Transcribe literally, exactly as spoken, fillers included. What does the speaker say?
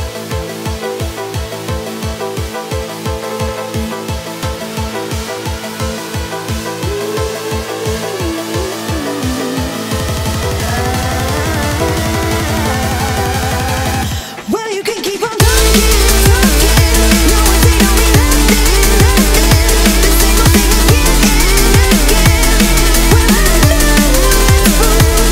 (no speech)